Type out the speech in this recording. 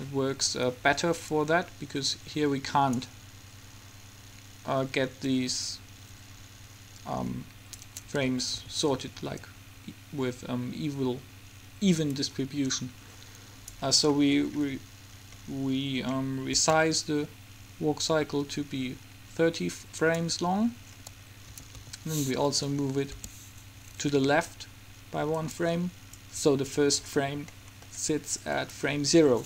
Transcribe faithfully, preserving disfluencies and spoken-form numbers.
it works uh, better for that, because here we can't uh, get these um, frames sorted like with um, evil, even distribution. Uh, so we we, we um, resize the walk cycle to be thirty frames long, and then we also move it to the left by one frame, so the first frame sits at frame zero.